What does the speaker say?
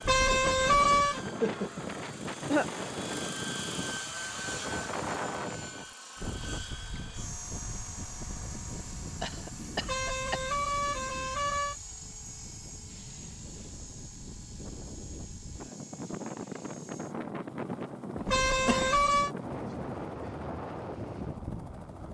(no speech)